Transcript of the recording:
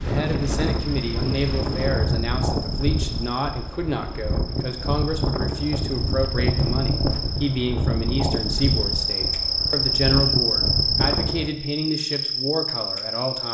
The head of the Senate Committee on Naval Affairs announced that the fleet should not and could not go because Congress would refuse to appropriate the money, he being from an eastern seaboard state. The General Board advocated painting the ship's war color at all times.